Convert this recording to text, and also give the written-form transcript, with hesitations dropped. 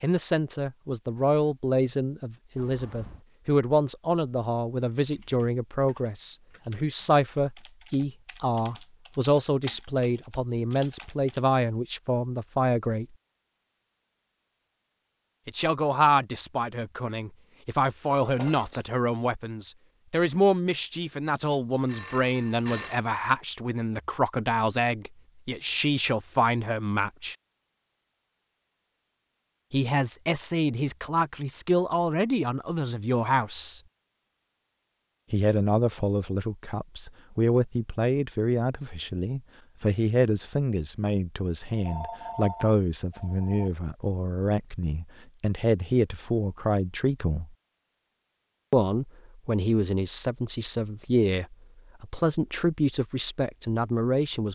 In the centre was the royal blazon of Elizabeth, who had once honoured the hall with a visit during a progress, and whose cipher E.R. was also displayed upon the immense plate of iron which formed the fire grate. "It shall go hard, despite her cunning, if I foil her not at her own weapons. There is more mischief in that old woman's brain than was ever hatched within the crocodile's egg. Yet she shall find her match." "He has essayed his clerkly skill already on others of your house." He had another full of little cups, wherewith he played very artificially, for he had his fingers made to his hand, like those of Minerva or Arachne, and had heretofore cried treacle. One, when he was in his 77th year, a pleasant tribute of respect and admiration was